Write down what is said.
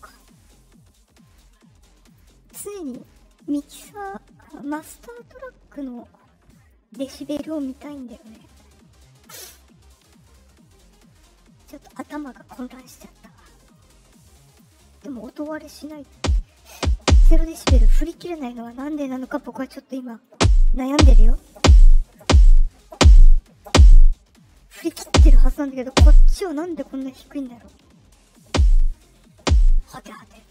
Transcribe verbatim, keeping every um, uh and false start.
ついにミキサーマスタートラックのデシベルを見たいんだよね。ちょっと頭が混乱しちゃった。でも音割れしない。ゼロデシベル振り切れないのはなんでなのか、僕はちょっと今悩んでるよ。振り切ってるはずなんだけど、こっちはなんでこんな低いんだろう。はてはて、